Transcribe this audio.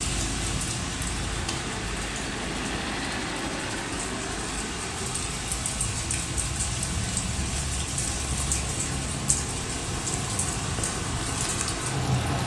(no speech)